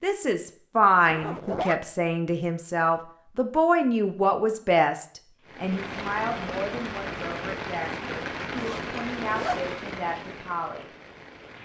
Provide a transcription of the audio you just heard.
"This is fine," he kept saying to himself. The boy knew what was best. And he smiled more than once over at Jasper, who was pointing out this and that to Polly.